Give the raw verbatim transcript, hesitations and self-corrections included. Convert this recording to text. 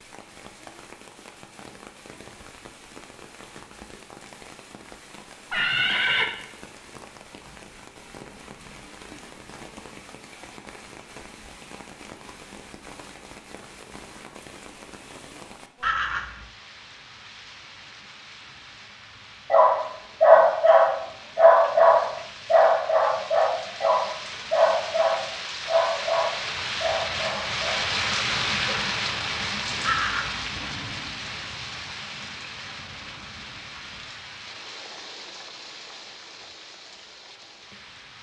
(no speech)